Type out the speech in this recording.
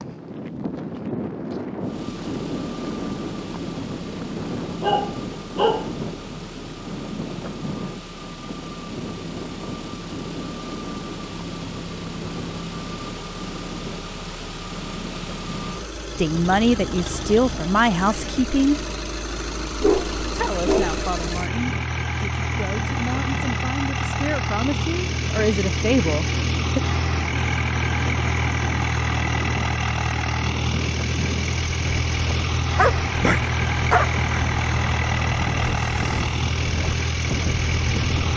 The money that you steal from my housekeeping? Tell us now, Father Martin. Did you go to the mountains and find what the spirit promised you? Or is it a fable?